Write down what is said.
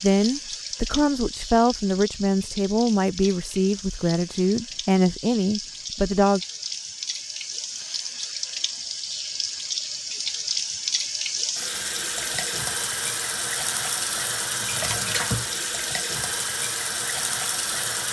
Then, the crumbs which fell from the rich man's table might be received with gratitude, and if any, but the dog.